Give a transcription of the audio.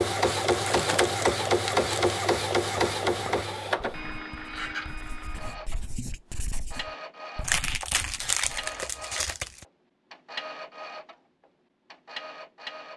(no speech)